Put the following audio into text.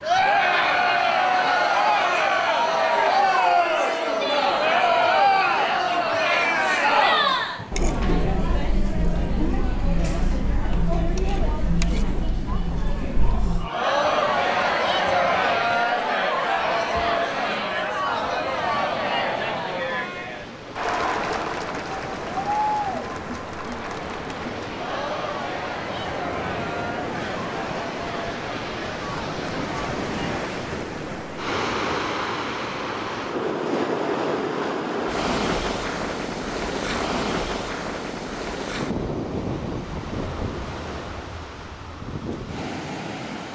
(no speech)